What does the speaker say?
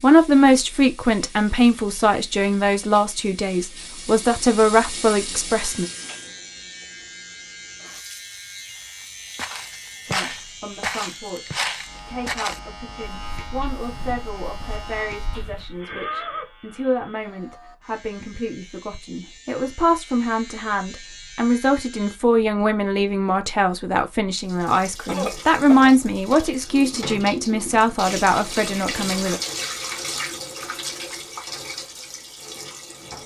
One of the most frequent and painful sights during those last 2 days was that of a wrathful expressman on the front porch to take out or put in one or several of her various possessions which, until that moment, had been completely forgotten. It was passed from hand to hand, and resulted in 4 young women leaving Martell's without finishing their ice cream. That reminds me, what excuse did you make to Miss Southard about Elfreda not coming with us?